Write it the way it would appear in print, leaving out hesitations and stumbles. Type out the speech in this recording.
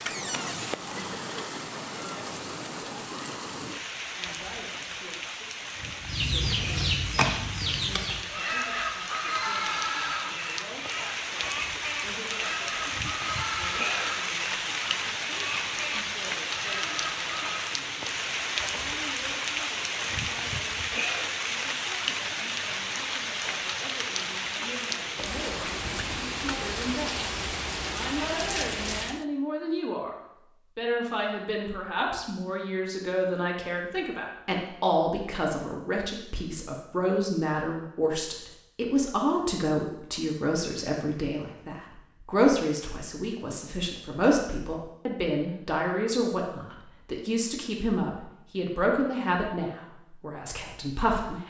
Any more than you are. Better if I had been, perhaps, more years ago than I care to think about. And all because of a wretched piece of rose madder worsted. It was odd to go to your grocer's every day like that. Groceries twice a week was sufficient for most people. Had been, diaries or what not, that used to keep him up. He had broken the habit now, whereas Captain Puffin